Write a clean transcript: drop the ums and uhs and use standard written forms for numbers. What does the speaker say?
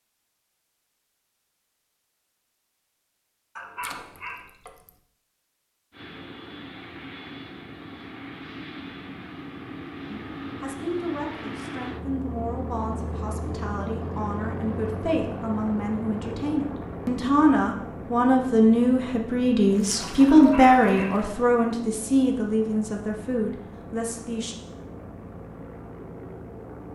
has indirectly strengthened the moral bonds of hospitality, honor, and good faith among men who entertain it. In Tana, one of the new Hebrides, people bury or throw into the sea the leavings of their food, lest these